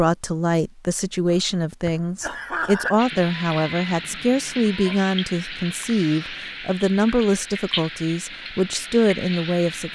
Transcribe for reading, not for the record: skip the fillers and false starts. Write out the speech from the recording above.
brought to light the situation of things. Its author, however, had scarcely begun to conceive of the numberless difficulties which stood in the way of success.